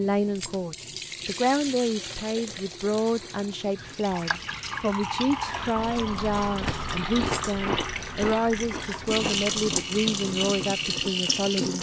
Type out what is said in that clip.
Leyland Court. The ground there is paved with broad, unsshaped flags, from which each cry and jar and hoot sound arises to swell the medley that rings and roars up between the solid